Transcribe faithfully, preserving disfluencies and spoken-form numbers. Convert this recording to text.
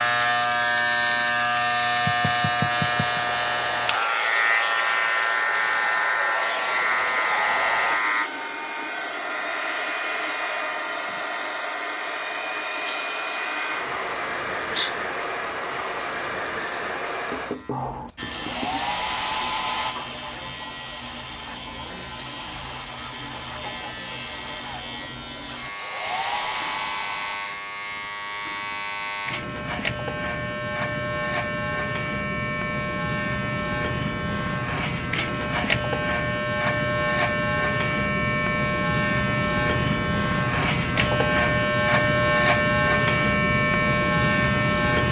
(no speech)